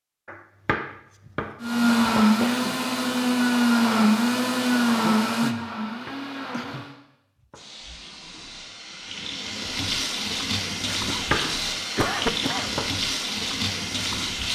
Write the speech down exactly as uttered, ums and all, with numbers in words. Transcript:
(no speech)